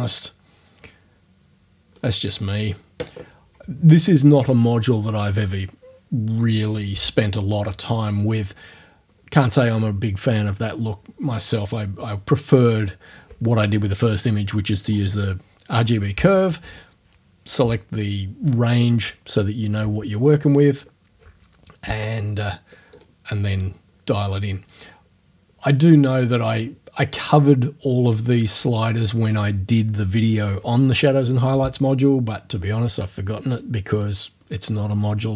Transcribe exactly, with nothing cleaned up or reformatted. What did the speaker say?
honest. That's just me. This is not a module that I've ever really spent a lot of time with. Can't say I'm a big fan of that look myself. I, I preferred what I did with the first image, which is to use the R G B curve, select the range so that you know what you're working with, and uh, and then dial it in. I do know that I, I covered all of these sliders when I did the video on the Shadows and Highlights module, but to be honest, I've forgotten it because it's not a module